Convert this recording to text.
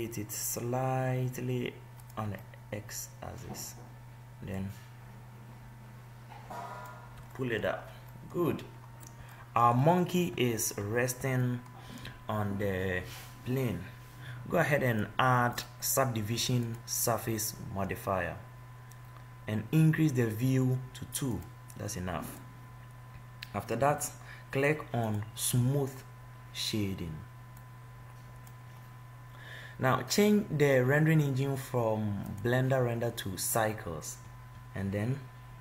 it slightly on the x-axis, then pull it up. Good. Our monkey is resting on the plane. Go ahead and add subdivision surface modifier and increase the view to 2. That's enough. After that, click on smooth shading. Now change the rendering engine from Blender Render to Cycles, and then